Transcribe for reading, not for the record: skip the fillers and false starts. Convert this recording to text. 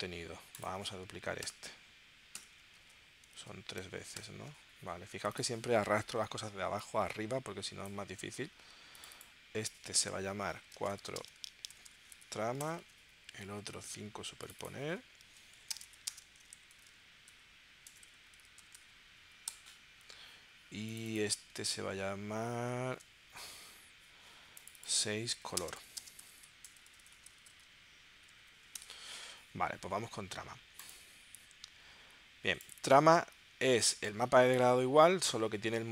obtenido. Vamos a duplicar este. Son 3 veces, ¿no? Vale, fijaos que siempre arrastro las cosas de abajo a arriba porque si no es más difícil. Este se va a llamar 4 trama, el otro 5 superponer. Y este se va a llamar 6 color. Vale, pues vamos con trama. Bien, trama es el mapa de degradado igual, solo que tiene el